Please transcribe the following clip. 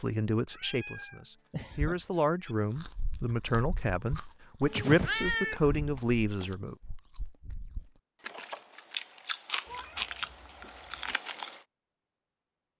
into its shapelessness. Here is the large room, the maternal cabin, which rips as the coating of leaves is removed.